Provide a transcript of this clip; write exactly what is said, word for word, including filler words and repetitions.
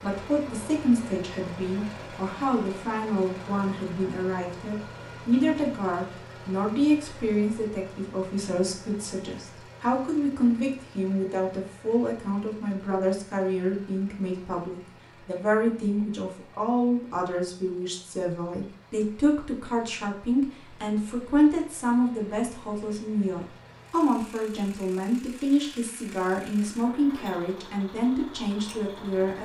But what the second stage had been, or how the final one had been arrived at, neither the guard nor the experienced detective officers could suggest. How could we convict him without the full account of my brother's career being made public? The very thing which of all others we wished to avoid. They took to card sharping and frequented some of the best hotels in New York. Common for a gentleman to finish his cigar in a smoking carriage and then to change to a clearer